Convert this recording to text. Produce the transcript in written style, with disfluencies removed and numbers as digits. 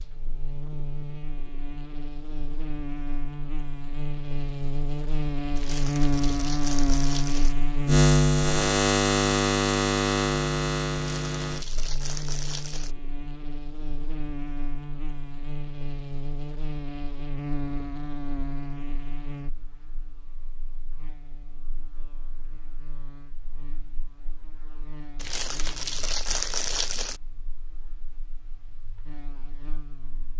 (no speech)